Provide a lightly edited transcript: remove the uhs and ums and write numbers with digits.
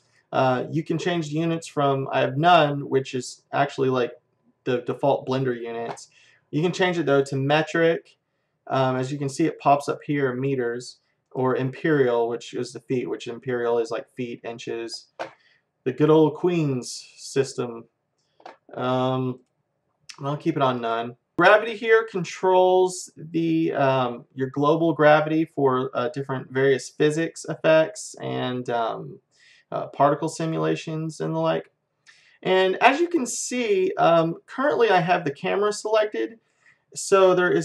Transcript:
You can change the units from, I have none, which is actually like the default Blender units. You can change it though to metric. As you can see, it pops up here, meters, or imperial, which is the feet, which imperial is like feet, inches. The good old Queen's system. I'll keep it on none. Gravity here controls the your global gravity for different various physics effects and particle simulations and the like. And as you can see, currently I have the camera selected, so there is